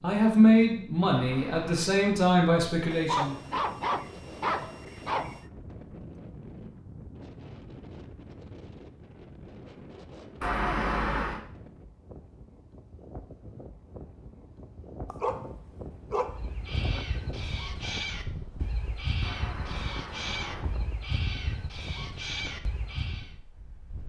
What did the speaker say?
I have made money at the same time by speculation.